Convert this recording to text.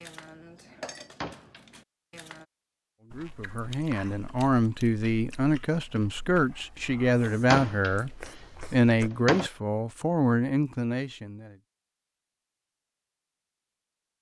Group of her hand and arm to the unaccustomed skirts she gathered about her in a graceful forward inclination that